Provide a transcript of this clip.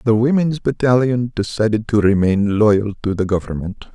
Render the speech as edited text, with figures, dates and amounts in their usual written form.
The Women's Battalion decided to remain loyal to the government.